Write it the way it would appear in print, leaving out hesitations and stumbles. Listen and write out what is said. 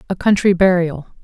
A country burial.